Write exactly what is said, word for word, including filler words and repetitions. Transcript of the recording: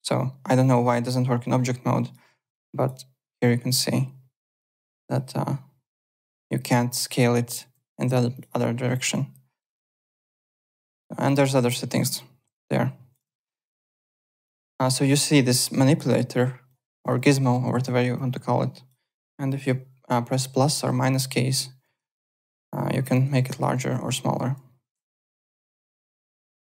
So I don't know why it doesn't work in object mode, but here you can see that uh, you can't scale it in the other direction. And there's other settings there. Uh, so you see this manipulator or gizmo or whatever you want to call it. And if you uh, press plus or minus keys, uh, you can make it larger or smaller.